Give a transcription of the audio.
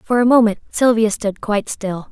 For a moment, Sylvia stood quite still.